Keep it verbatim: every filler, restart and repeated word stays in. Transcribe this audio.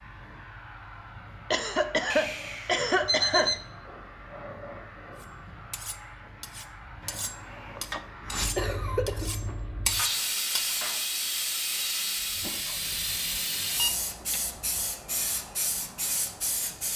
(no speech)